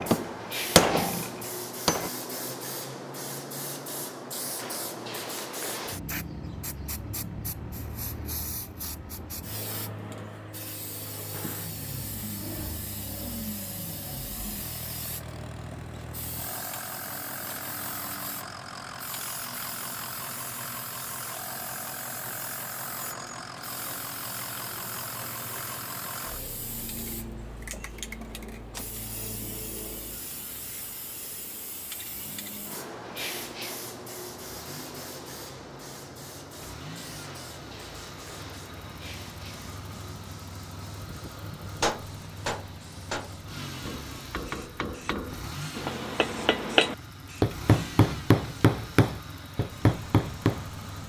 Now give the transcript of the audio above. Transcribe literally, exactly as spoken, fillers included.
(no speech)